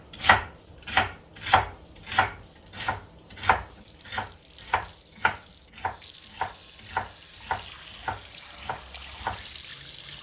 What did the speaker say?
(no speech)